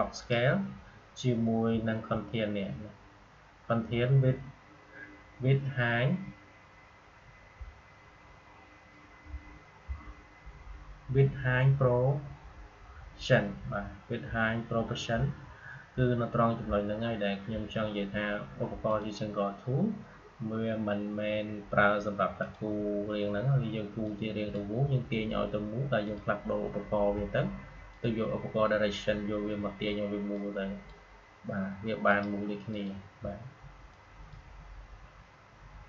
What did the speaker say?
scale ជាមួយនឹង content នេះ content with high proportion បាទ with high proportion គឺនៅត្រង់ចំណុចហ្នឹងហើយដែលខ្ញុំចង់និយាយថាឧបករណ៍ Jungle 2 វាមិនមែនប្រើសម្រាប់តែគូរៀងហ្នឹងហើយយើងគូជារៀងទៅវងយើងទាញឲ្យទៅមូលតែយើងផ្លាស់ប្ដូរឧបករណ៍វាទៅយកឧបករណ៍ direction យកវាមកទាញឲ្យវាមូលទៅបាទវាបានមូលដូចគ្នាបាទ